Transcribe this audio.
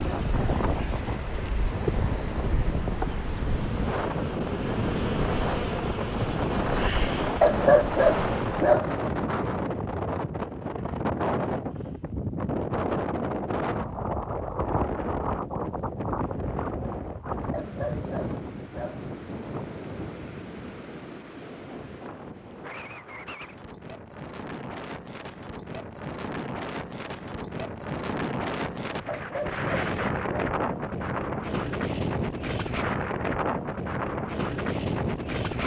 (no speech)